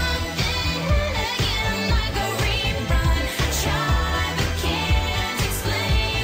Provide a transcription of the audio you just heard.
(no speech)